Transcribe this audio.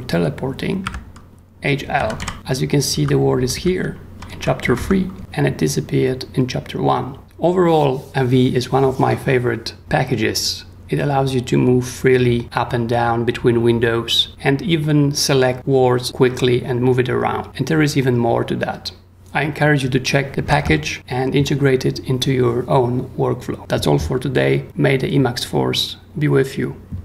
teleporting HL. As you can see, the word is here in chapter 3 and it disappeared in chapter 1. Overall, MV is one of my favorite packages. It allows you to move freely up and down between windows and even select words quickly and move it around. And there is even more to that. I encourage you to check the package and integrate it into your own workflow. That's all for today. May the Emacs Force be with you.